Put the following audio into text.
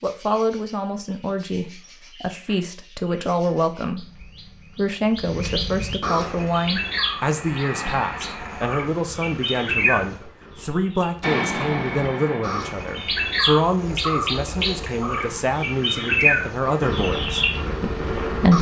What followed was almost an orgy, a feast to which all were welcome. Grushenka was the first to call for wine. As the years passed, and her little son began to run, 3 black days came within a little of each other, for on these days messengers came with the sad news of the death of her other boys. And